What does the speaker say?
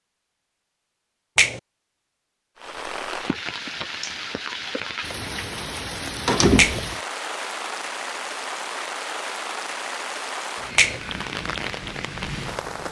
(no speech)